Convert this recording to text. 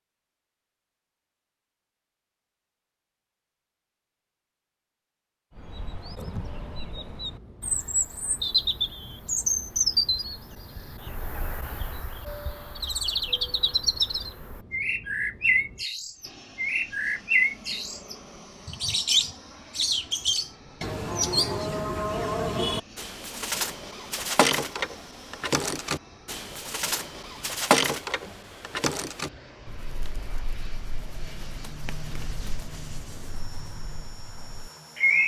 (no speech)